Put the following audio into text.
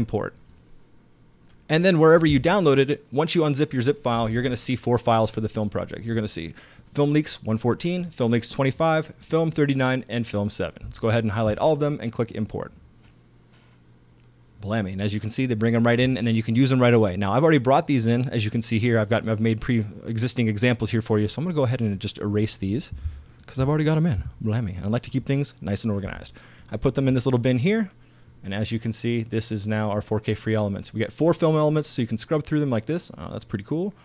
import. And then wherever you downloaded it, once you unzip your zip file, you're going to see 4 files for the film project. You're going to see Film Leaks 114, Film Leaks 25, Film 39, and Film 7. Let's go ahead and highlight all of them and click import. Blammy. And as you can see, they bring them right in, and then you can use them right away. Now, I've already brought these in. As you can see here, I've made pre-existing examples here for you. So I'm going to go ahead and just erase these because I've already got them in. Blammy. And I like to keep things nice and organized. I put them in this little bin here. And as you can see, this is now our 4K free elements. We get 4 film elements, so you can scrub through them like this. That's pretty cool.